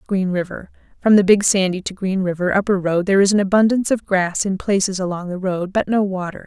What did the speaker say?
Green River. From the Big Sandy to Green River Upper Road, there is an abundance of grass in places along the road, but no water.